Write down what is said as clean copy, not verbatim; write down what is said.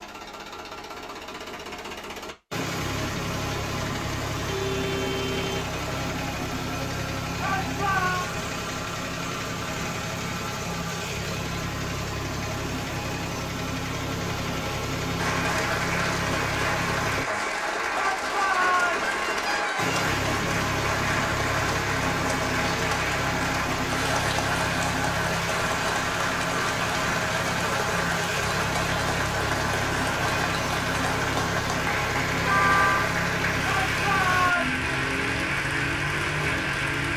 (no speech)